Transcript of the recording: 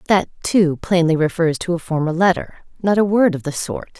That, too, plainly refers to a former letter, not a word of the sort.